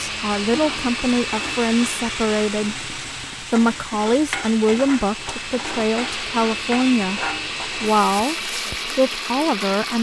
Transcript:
Our little company of friends separated. The Macaulays and William Buck took the trail to California, while Dick Oliver and